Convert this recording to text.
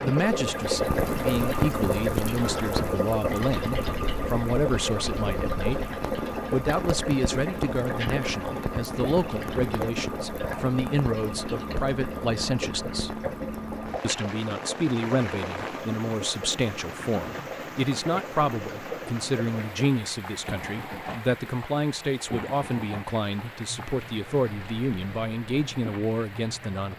the magistracy being equally the ministers of the law of the land, from whatever source it might emanate, would doubtless be as ready to guard the national as the local regulations from the inroads of private licentiousness. System be not speedily renovated in a more substantial form. It is not probable, considering the genius of this country, that the complying states would often be inclined to support the authority of the Union by engaging in a war against the non